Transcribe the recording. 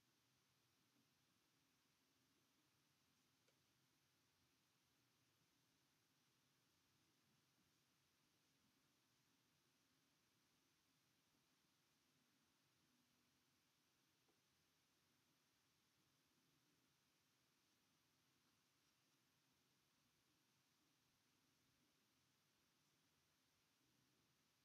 (no speech)